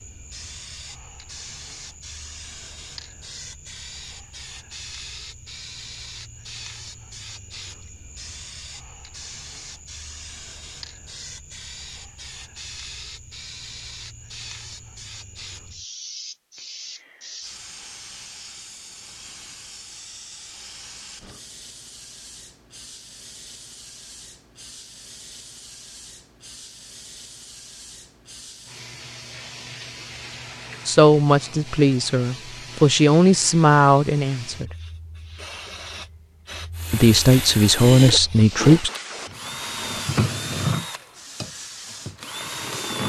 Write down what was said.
so much to please her, for she only smiled and answered, "The estates of His Highness need troops."